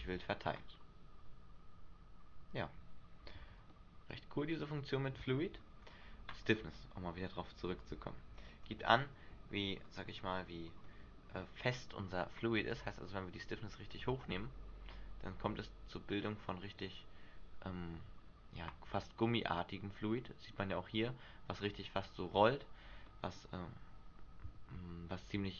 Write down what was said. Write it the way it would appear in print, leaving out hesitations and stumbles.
wild verteilt. Ja. Recht cool diese Funktion mit Fluid. Stiffness, um mal wieder drauf zurückzukommen. Gibt an, wie fest unser Fluid ist. Heißt also, wenn wir die Stiffness richtig hochnehmen, dann kommt es zur Bildung von richtig fast gummiartigem Fluid. Das sieht man ja auch hier, was richtig fast so rollt, was ziemlich